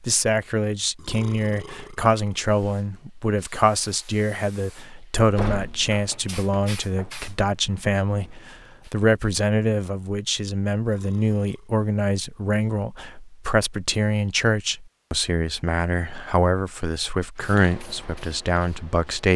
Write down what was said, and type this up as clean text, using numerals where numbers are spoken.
This sacrilege came near causing trouble and would have cost us dear had the totem not chanced to belong to the Kadachan family, the representative of which is a member of the newly organized Wrangell Presbyterian Church. A serious matter, however, for the swift current swept us down to Buck State.